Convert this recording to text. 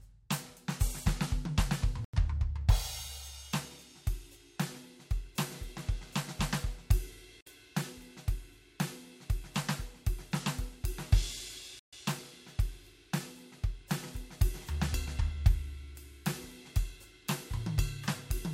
(no speech)